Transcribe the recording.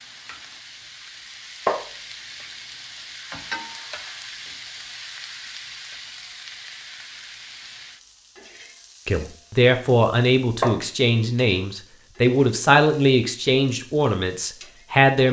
Therefore, unable to exchange names, they would have silently exchanged ornaments had their